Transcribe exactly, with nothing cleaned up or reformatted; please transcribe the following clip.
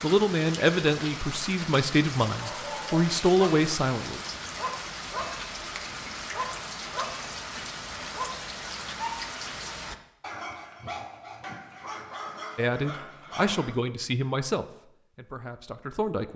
The little man evidently perceived my state of mind, for he stole away silently. I added, I shall be going to see him myself, and perhaps Doctor Thorndyke